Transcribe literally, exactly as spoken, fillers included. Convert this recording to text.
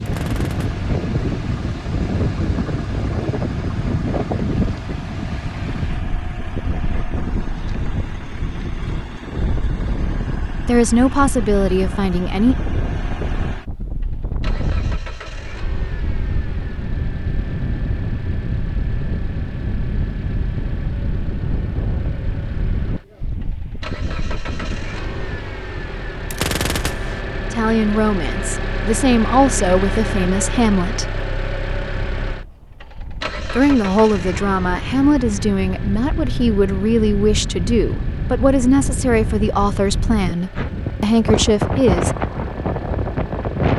There is no possibility of finding any... Italian romance, the same also with the famous Hamlet. During the whole of the drama, Hamlet is doing not what he would really wish to do, but what is necessary for the author's plan. The handkerchief is